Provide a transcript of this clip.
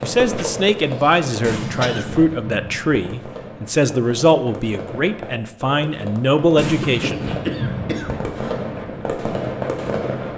She says the snake advises her to try the fruit of that tree, and says the result will be a great and fine and noble education.